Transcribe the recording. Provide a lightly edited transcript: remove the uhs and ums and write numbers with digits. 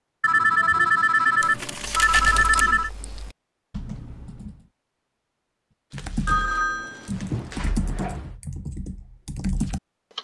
(no speech)